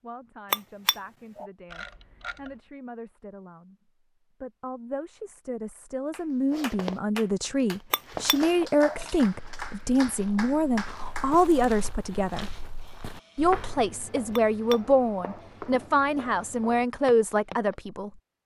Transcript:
while Time jumped back into the dance, and the tree mother stood alone. But although she stood as still as a moonbeam under the tree, she made Eric think of dancing more than all the others put together. Your place is where you were born, in a fine house and wearing clothes like other people.